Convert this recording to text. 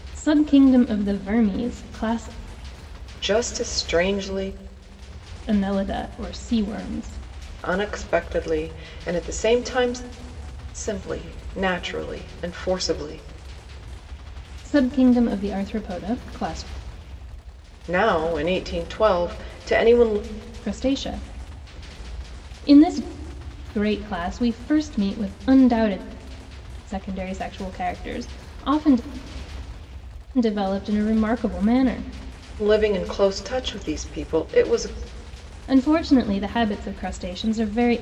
Subkingdom of the Vermes, class just as strangely Annelida, or sea worms. Unexpectedly, and at the same time simply, naturally, and forcibly. Subkingdom of the Arthropoda, class now, in 1812, to anyone Crustacea. In this great class, we first meet with undoubted secondary sexual characters, often developed in a remarkable manner. Living in close touch with these people, it was... Unfortunately, the habits of crustaceans are very